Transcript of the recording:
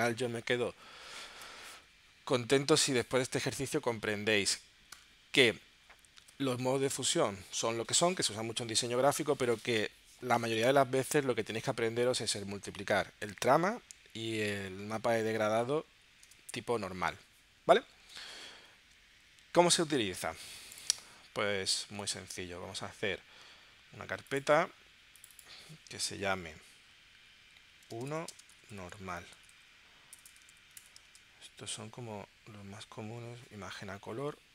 Yo me quedo contento si después de este ejercicio comprendéis que los modos de fusión son lo que son, que se usan mucho en diseño gráfico, pero que la mayoría de las veces lo que tenéis que aprenderos es el multiplicar el trama y el mapa de degradado tipo normal, ¿vale? ¿Cómo se utiliza? Pues muy sencillo, vamos a hacer una carpeta que se llame 1 normal. Estos son como los más comunes, imagen a color,